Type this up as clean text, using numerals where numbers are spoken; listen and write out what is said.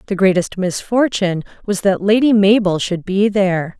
The greatest misfortune was that Lady Mabel should be there.